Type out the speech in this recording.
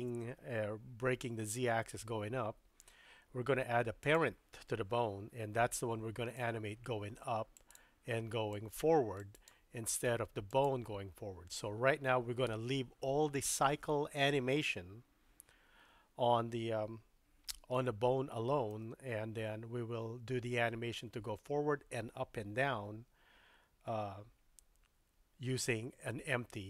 breaking the z-axis going up, we're going to add a parent to the bone, and that's the one we're going to animate going up and going forward instead of the bone going forward. So right now we're going to leave all the cycle animation on the bone alone, and then we will do the animation to go forward and up and down using an empty